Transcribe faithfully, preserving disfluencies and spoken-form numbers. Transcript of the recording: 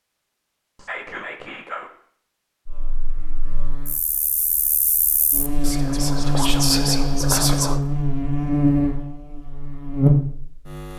(no speech)